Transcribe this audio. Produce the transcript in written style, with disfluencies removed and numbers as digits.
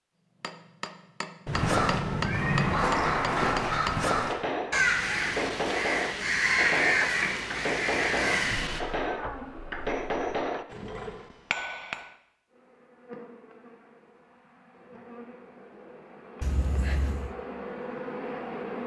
(no speech)